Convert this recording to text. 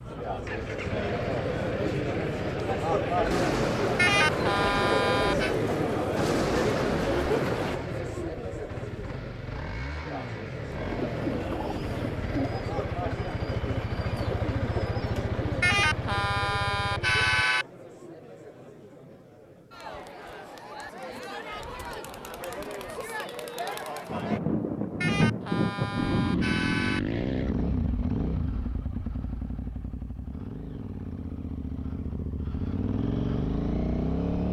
(no speech)